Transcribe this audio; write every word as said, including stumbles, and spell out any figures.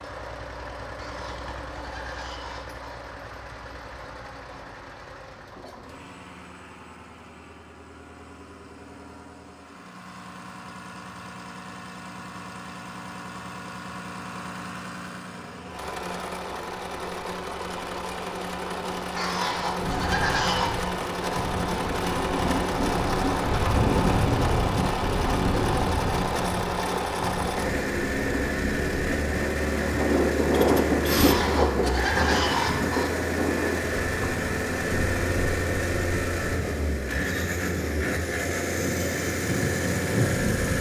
(no speech)